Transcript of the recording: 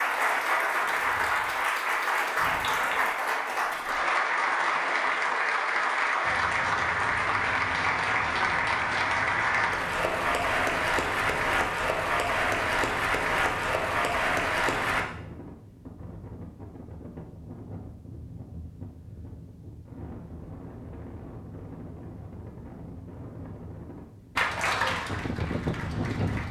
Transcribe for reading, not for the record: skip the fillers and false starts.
(no speech)